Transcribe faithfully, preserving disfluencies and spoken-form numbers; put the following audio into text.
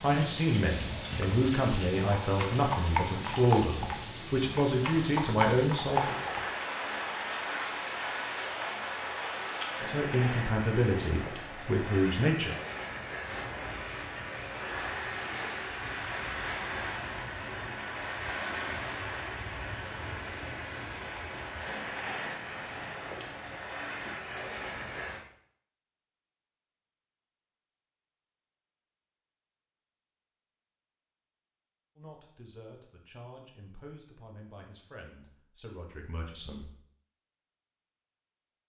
I have seen men, in whose company I felt nothing but a thraldom, which it was a duty to my own self incompatibility with whose nature. Not desert the charge imposed upon him by his friend, Sir Roderick Murchison.